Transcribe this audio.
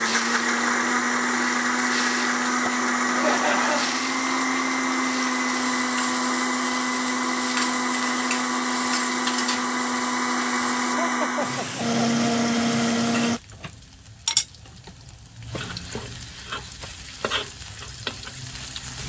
(no speech)